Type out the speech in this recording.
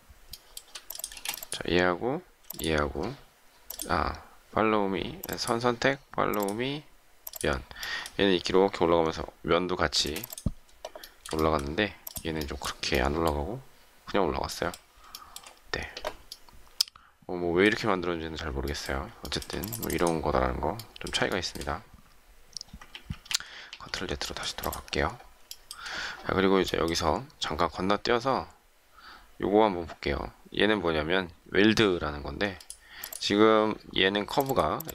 자, 얘하고 얘하고 팔로우 미 선 선택 팔로우 미 면, 얘는 이렇게 이렇게 올라가면서 면도 같이 올라갔는데 얘는 좀 그렇게 안 올라가고 그냥 올라갔어요. 네. 뭐 왜 이렇게 만들었는지는 잘 모르겠어요. 어쨌든 뭐 이런 거다라는 거 좀 차이가 있습니다. 컨트롤 Z로 다시 돌아갈게요. 자, 그리고 이제 여기서 잠깐 건너뛰어서 요거 한번 볼게요. 얘는 뭐냐면 웰드라는 건데, 지금 얘는 커브가